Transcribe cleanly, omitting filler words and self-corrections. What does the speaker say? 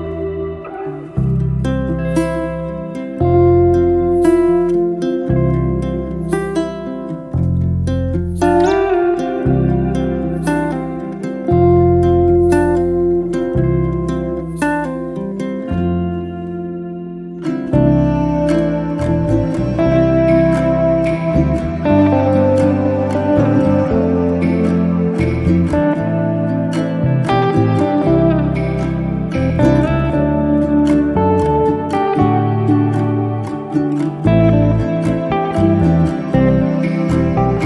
(no speech)